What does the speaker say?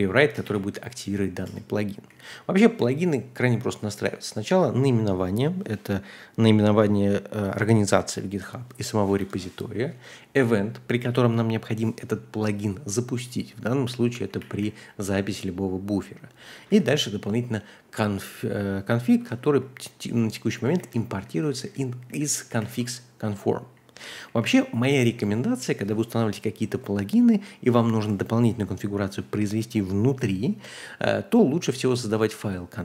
rewrite, который будет активировать данный плагин. Вообще плагины крайне просто настраивать. Сначала наименование, это наименование организации в GitHub и самого репозитория. Event, при котором нам необходимо этот плагин запустить. В данном случае это при записи любого буфера. И дальше дополнительно конфиг, который на текущий момент импортируется из configs conform. Вообще, моя рекомендация, когда вы устанавливаете какие-то плагины и вам нужно дополнительную конфигурацию произвести внутри, то лучше всего создавать файл